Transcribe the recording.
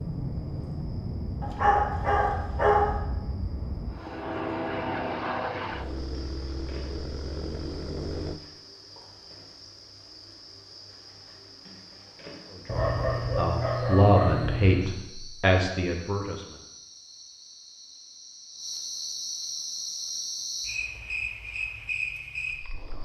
Love and hate as the advertisement.